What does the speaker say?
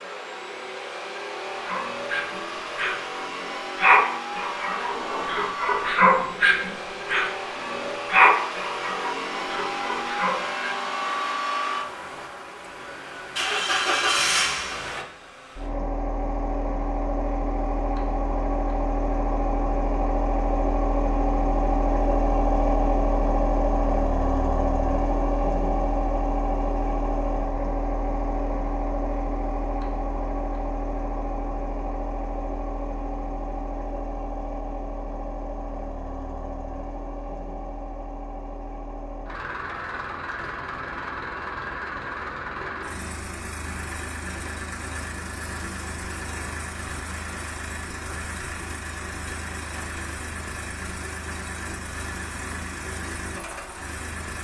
(no speech)